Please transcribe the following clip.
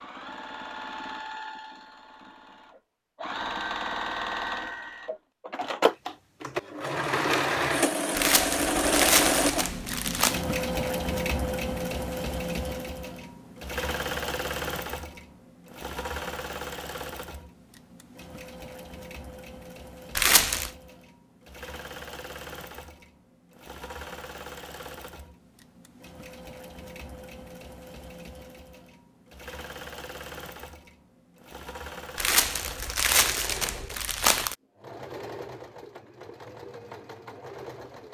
(no speech)